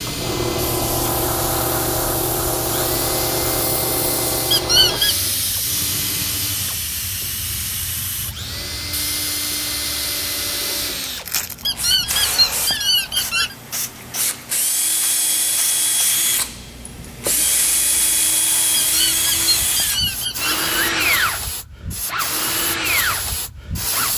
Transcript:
(no speech)